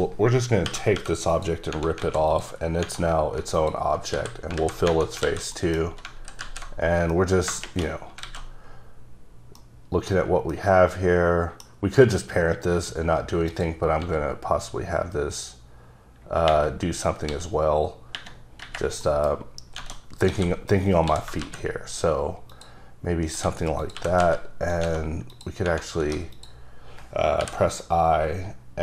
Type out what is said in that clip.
We're just going to take this object and rip it off, and it's now its own object, and we'll fill its face too. And we're just, you know, looking at what we have here. We could just parent this and not do anything, but I'm going to possibly have this do something as well. Just thinking on my feet here. So maybe something like that, and we could actually press I